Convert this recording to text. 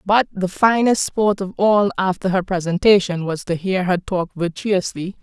But the finest sport of all after her presentation was to hear her talk virtuously